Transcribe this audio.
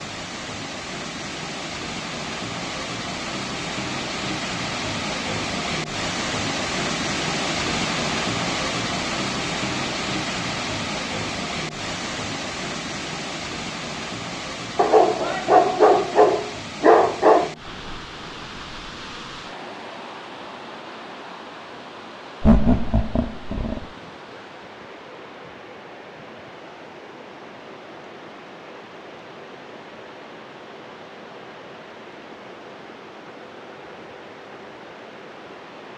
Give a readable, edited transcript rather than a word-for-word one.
(no speech)